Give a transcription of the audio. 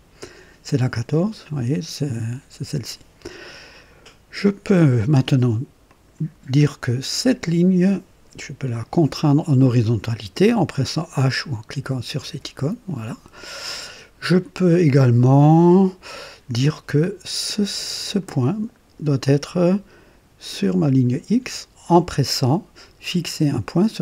C'est la 14, vous voyez, c'est celle-ci. Je peux maintenant dire que cette ligne, je peux la contraindre en horizontalité en pressant H ou en cliquant sur cette icône. Voilà. Je peux également dire que ce point doit être sur ma ligne X en pressant, fixer un point sur